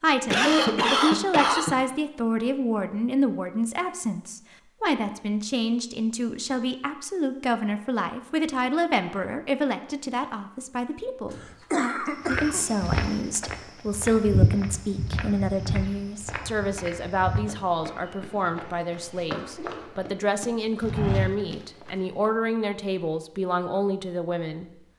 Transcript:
Item, he shall exercise the authority of warden in the warden's absence. Why, that's been changed into shall be absolute governor for life, with the title of emperor if elected to that office by the people. Even so, I mused, will Sylvie look and speak in another 10 years? Services about these halls are performed by their slaves, but the dressing and cooking their meat, and the ordering their tables belong only to the women.